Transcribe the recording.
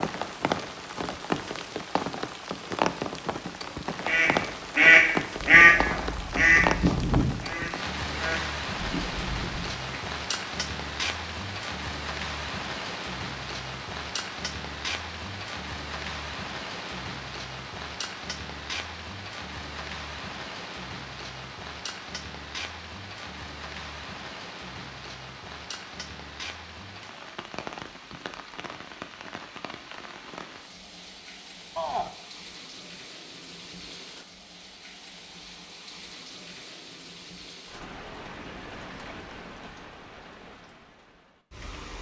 (no speech)